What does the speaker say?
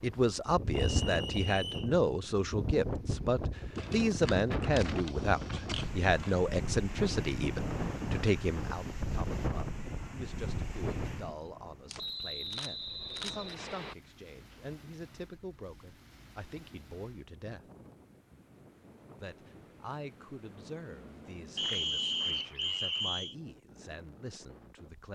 It was obvious that he had no social gifts, but these a man can do without. He had no eccentricity even, to take him out of the common run. He was just a good, dull, honest, plain man. He's on the stock exchange, and he's a typical broker. I think he'd bore you to death. That I could observe these famous creatures at my ease and listen to the clever